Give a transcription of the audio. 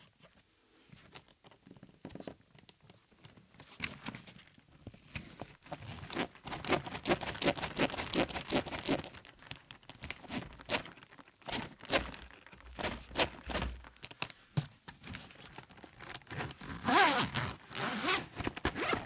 (no speech)